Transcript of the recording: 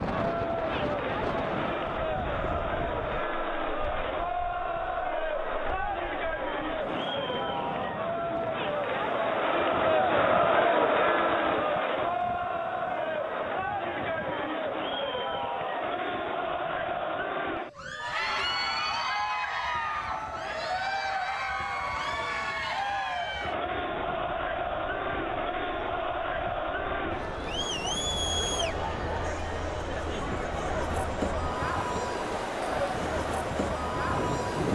(no speech)